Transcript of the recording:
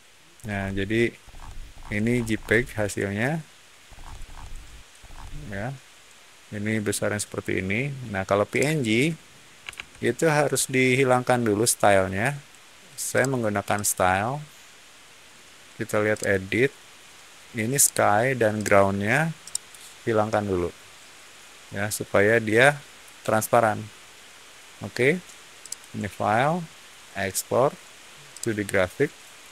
Nah, jadi ini JPEG hasilnya ya. Ini besarnya seperti ini. Nah, kalau PNG itu harus dihilangkan dulu stylenya. Saya menggunakan style. Kita lihat edit. Ini sky dan groundnya hilangkan dulu ya, supaya dia transparan. Oke. Ini file, export to the graphic.